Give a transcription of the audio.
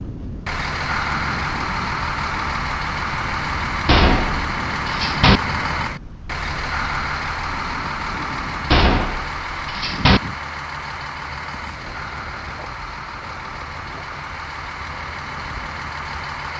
(no speech)